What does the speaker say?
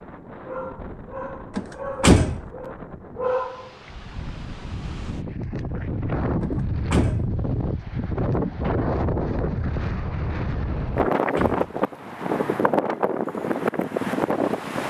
(no speech)